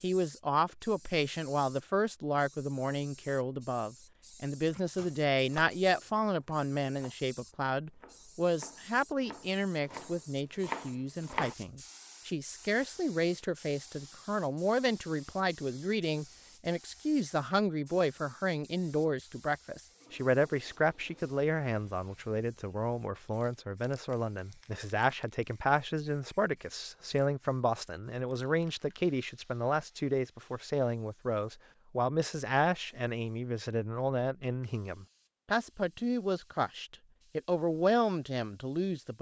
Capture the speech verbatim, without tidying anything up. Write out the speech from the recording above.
He was off to a patient while the first lark of the morning caroled above, and the business of the day, not yet fallen upon men in the shape of cloud, was happily intermixed with nature's hues and pipings. She scarcely raised her face to the colonel more than to reply to his greeting and excuse the hungry boy for hurrying indoors to breakfast. She read every scrap she could lay her hands on which related to Rome or Florence or Venice or London. Missus Ashe had taken passage in the Spartacus, sailing from Boston, and it was arranged that Katy should spend the last two days before sailing with Rose, while Missus Ashe and Amy visited an old aunt in Hingham. Passepartout was crushed. It overwhelmed him to lose the